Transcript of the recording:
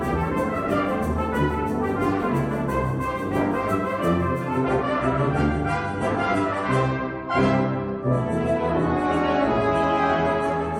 (no speech)